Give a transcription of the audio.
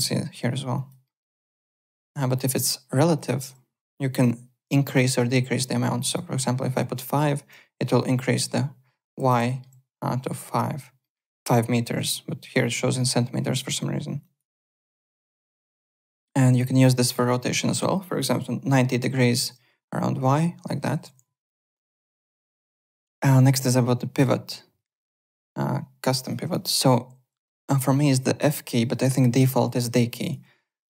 See it here as well. But if it's relative, you can increase or decrease the amount. So for example, if I put 5, it will increase the y to 5 meters, but here it shows in centimeters for some reason. And you can use this for rotation as well. For example, 90 degrees around y, like that. Next is about the pivot, custom pivot. So for me it's the F key, but I think default is D key.